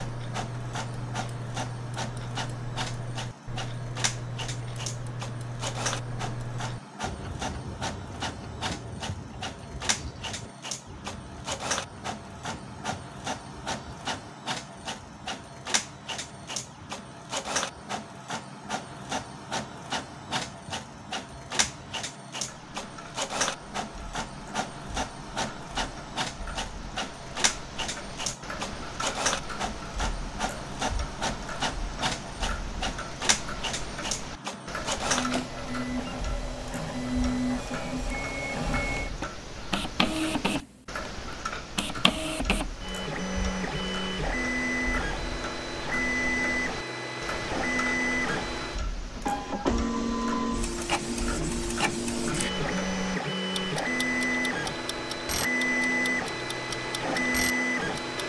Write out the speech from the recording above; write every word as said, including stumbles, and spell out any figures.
(no speech)